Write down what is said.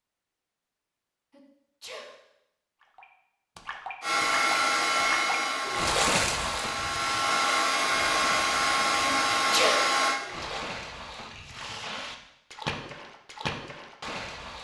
(no speech)